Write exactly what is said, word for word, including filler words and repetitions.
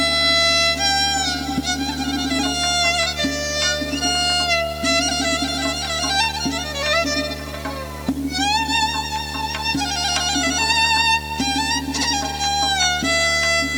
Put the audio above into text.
(no speech)